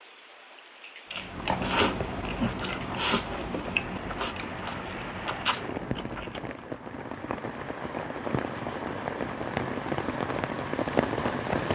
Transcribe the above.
(no speech)